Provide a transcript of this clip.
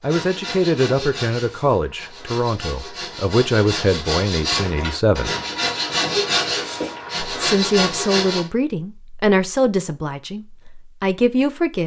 I was educated at Upper Canada College, Toronto, of which I was head boy in 1887. Since you have so little breeding and are so disobliging, I give you for gift